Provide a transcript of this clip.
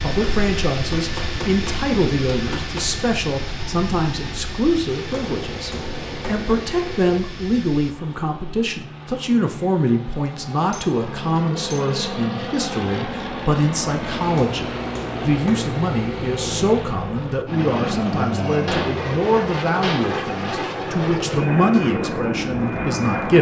public franchises entitle the owners to special, sometimes exclusive privileges, and protect them legally from competition. Such uniformity points not to a common source in history, but in psychology. The use of money is so common that we are sometimes led to ignore the value of things to which the money expression is not given.